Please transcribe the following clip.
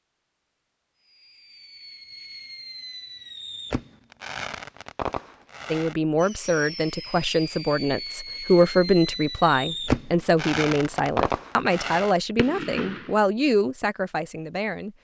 Nothing would be more absurd than to question subordinates, who were forbidden to reply, and so he remained silent. Without my title, I should be nothing, while you, sacrificing the Baron,